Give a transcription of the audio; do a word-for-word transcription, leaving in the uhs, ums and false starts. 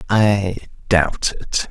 I doubt it.